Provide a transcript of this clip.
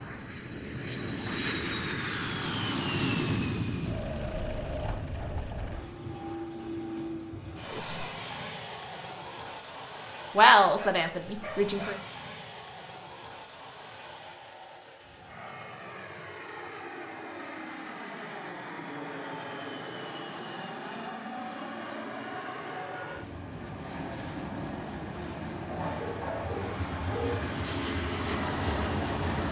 Well, said Anthony, reaching for...